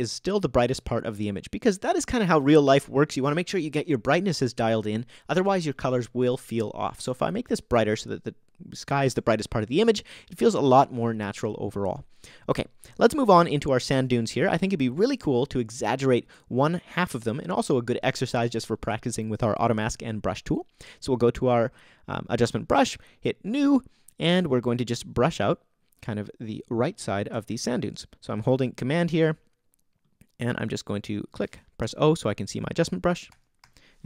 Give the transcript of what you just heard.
is still the brightest part of the image, because that is kind of how real life works. You want to make sure you get your brightnesses dialed in, otherwise your colors will feel off. So if I make this brighter so that the sky is the brightest part of the image, it feels a lot more natural overall. Okay, let's move on into our sand dunes here. I think it'd be really cool to exaggerate 1/2 of them, and also a good exercise just for practicing with our Automask and brush tool. So we'll go to our adjustment brush, hit new, and we're going to just brush out kind of the right side of these sand dunes. So I'm holding Command here, and I'm just going to press O so I can see my adjustment brush.